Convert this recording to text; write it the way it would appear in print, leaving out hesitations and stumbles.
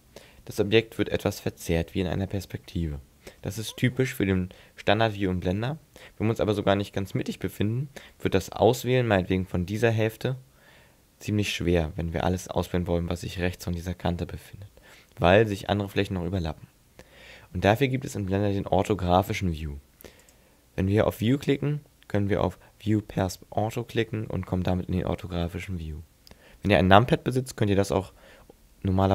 Das Objekt wird etwas verzerrt, wie in einer Perspektive. Das ist typisch für den Standard-View im Blender. Wenn wir uns aber sogar nicht ganz mittig befinden, wird das Auswählen, meinetwegen von dieser Hälfte, ziemlich schwer, wenn wir alles auswählen wollen, was sich rechts von dieser Kante befindet, weil sich andere Flächen noch überlappen. Und dafür gibt es im Blender den orthografischen View. Wenn wir auf View klicken, können wir auf View Persp Ortho klicken und kommen damit in den orthografischen View. Wenn ihr ein Numpad besitzt, könnt ihr das auch normalerweise